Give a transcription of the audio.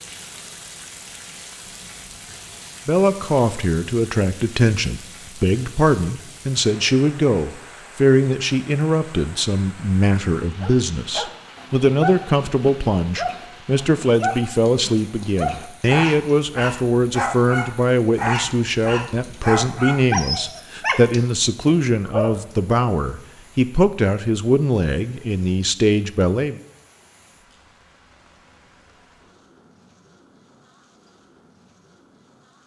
Bella coughed here to attract attention, begged pardon, and said she would go, fearing that she interrupted some matter of business. With another comfortable plunge, Mr. Fledgeby fell asleep again. Nay, it was afterwards affirmed by a witness who shall at present be nameless, that in the seclusion of the bower he poked out his wooden leg in the stage ballet.